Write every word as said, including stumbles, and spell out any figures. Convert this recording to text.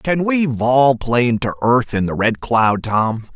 Can we vol plane to Earth in the Red Cloud, Tom?